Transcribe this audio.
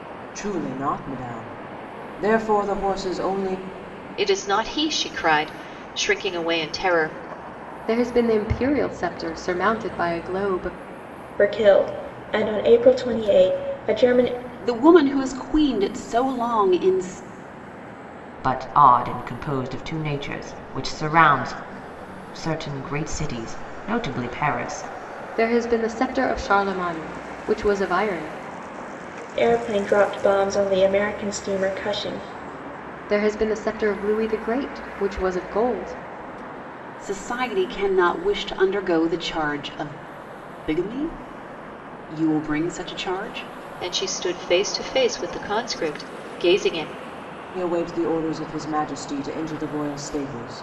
Truly not, madame. Therefore the horses only— It is not he, she cried, shrinking away in terror. There has been the imperial scepter surmounted by a globe. Were killed, and on April 28, a German— The woman who has queened it so long in— But odd and composed of two natures, which surrounds certain great cities, notably Paris. There has been the scepter of Charlemagne, which was of iron. Airplane dropped bombs on the American steamer Cushing. There has been the scepter of Louis the Great, which was of gold. Society cannot wish to undergo the charge of bigamy. You will bring such a charge? And she stood face to face with the conscript, gazing at him. He awaits the orders of His Majesty to enter the royal stables.